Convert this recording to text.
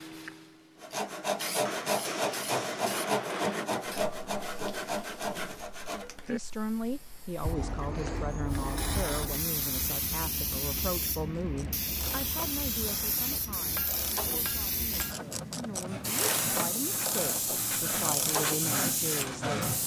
Sternly, he always called his brother-in-law sir when he was in a sarcastic or reproachful mood. I've had an idea for some time. No one quite a mistake, replied the little man seriously.